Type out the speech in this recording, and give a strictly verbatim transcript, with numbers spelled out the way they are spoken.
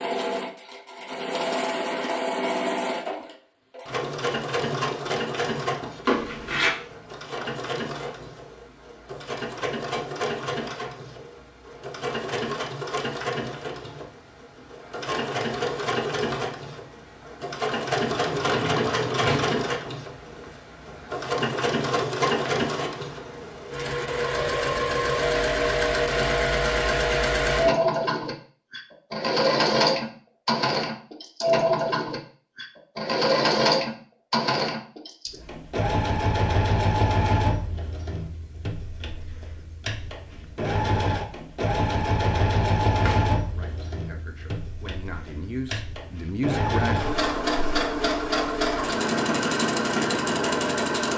When not in use, the music rack